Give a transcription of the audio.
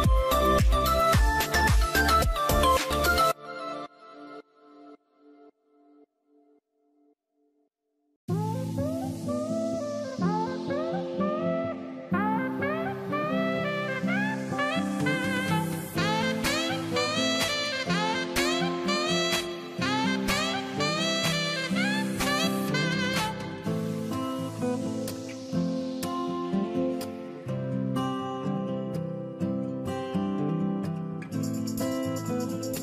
(no speech)